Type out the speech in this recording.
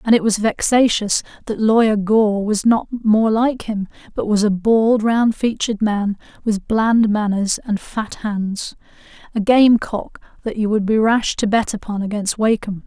and it was vexatious that Lawyer Gore was not more like him, but was a bald, round-featured man with bland manners and fat hands, a gamecock that you would be rash to bet upon against Wakem.